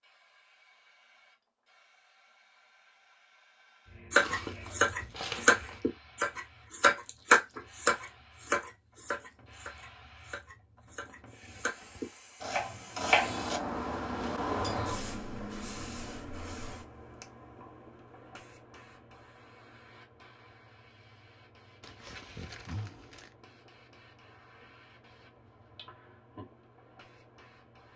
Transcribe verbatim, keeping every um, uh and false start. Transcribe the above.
(no speech)